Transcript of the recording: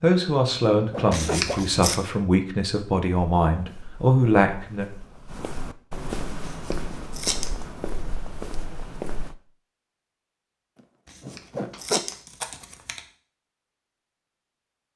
Those who are slow and clumsy, who suffer from weakness of body or mind, or who lack